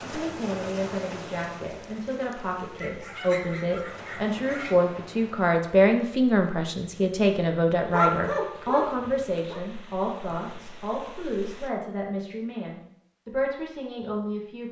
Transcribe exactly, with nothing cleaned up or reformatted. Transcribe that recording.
Timmy came and ate under his jacket, and took out a pocket case, opened it, and drew forth the two cards bearing the finger impressions he had taken of Odette Rider. All conversation, all thoughts, all clues led to that mystery man. The birds were singing only a few